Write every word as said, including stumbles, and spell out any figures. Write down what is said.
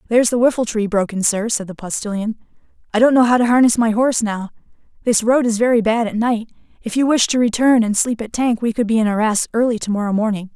"There's the whiffletree broken, sir," said the postilion. "I don't know how to harness my horse now. This road is very bad at night. If you wish to return and sleep at Tank, we could be in Arras early tomorrow morning."